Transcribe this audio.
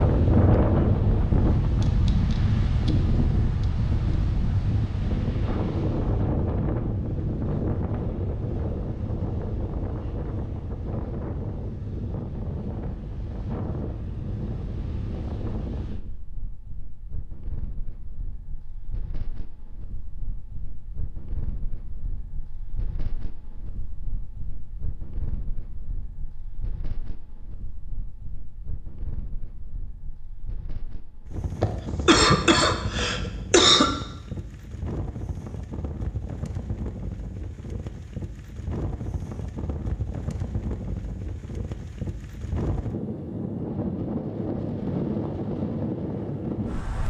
(no speech)